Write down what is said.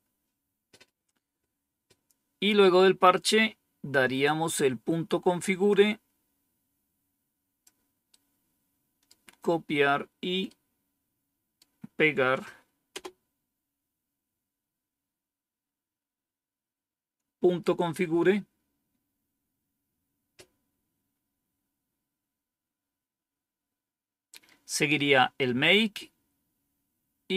Y luego del parche daríamos el punto configure, copiar y pegar, punto configure, seguiría el make